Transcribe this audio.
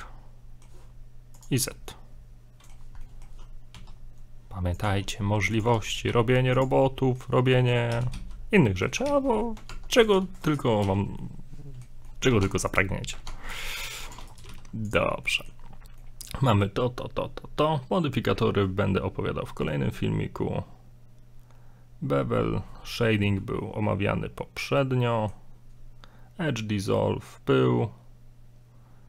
i Z. Pamiętajcie, możliwości, robienie robotów, robienie innych rzeczy, albo czego tylko zapragniecie. Dobrze. Mamy to. Modyfikatory będę opowiadał w kolejnym filmiku. Bevel Shading był omawiany poprzednio. Edge Dissolve był.